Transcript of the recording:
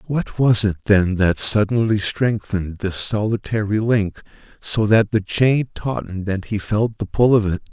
What was it then that suddenly strengthened this solitary link, so that the chain tautened and he felt the pull of it?